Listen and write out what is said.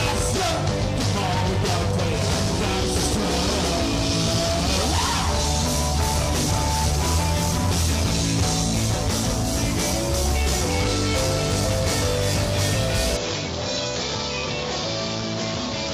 (no speech)